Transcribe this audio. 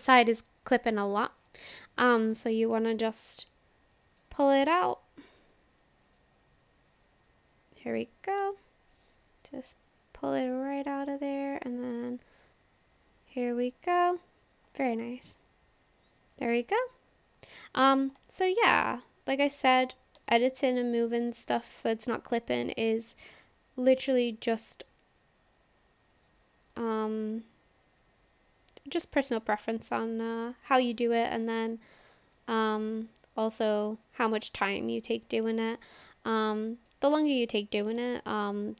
side is clipping a lot. So you want to just pull it out. Here we go. Just pull it right out of there, and then here we go. Very nice. There we go. So yeah, like I said, editing and moving stuff so it's not clipping is literally just personal preference on how you do it, and then also how much time you take doing it. The longer you take doing it,